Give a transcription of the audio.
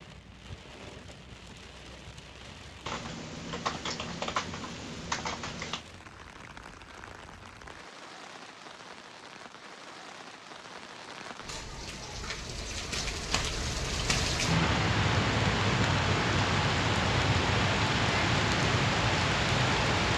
(no speech)